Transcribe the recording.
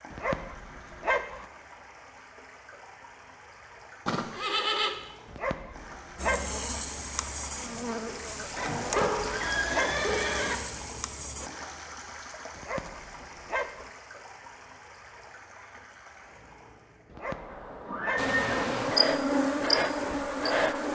(no speech)